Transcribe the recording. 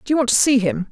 Do you want to see him?